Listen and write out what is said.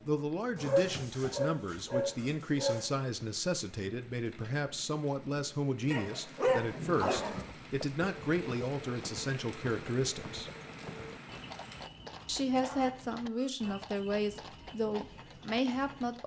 Though the large addition to its numbers, which the increase in size necessitated, made it perhaps somewhat less homogeneous than at first, it did not greatly alter its essential characteristics. She has had some vision of their ways, though mayhap not